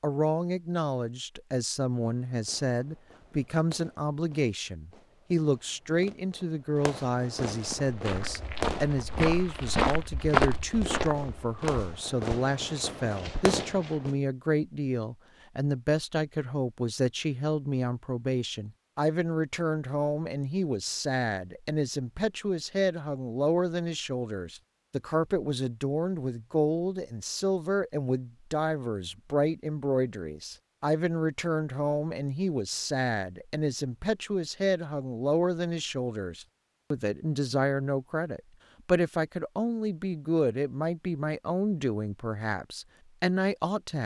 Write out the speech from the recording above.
A wrong acknowledged, as someone has said, becomes an obligation. He looked straight into the girl's eyes as he said this, and his gaze was altogether too strong for her, so the lashes fell. This troubled me a great deal, and the best I could hope was that she held me on probation. Ivan returned home, and he was sad, and his impetuous head hung lower than his shoulders. The carpet was adorned with gold and silver and with divers bright embroideries. Ivan returned home, and he was sad, and his impetuous head hung lower than his shoulders. With it and desire no credit. But if I could only be good, it might be my own doing, perhaps, and I ought to